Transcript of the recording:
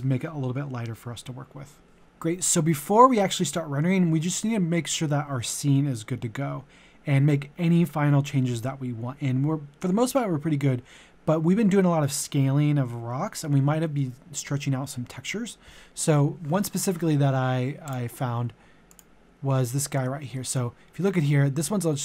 make it a little bit lighter for us to work with. Great, so before we actually start rendering, we just need to make sure that our scene is good to go and make any final changes that we want. And for the most part, we're pretty good, but we've been doing a lot of scaling of rocks and we might have been stretching out some textures. So one specifically that I found was this guy right here. So if you look at here, this one's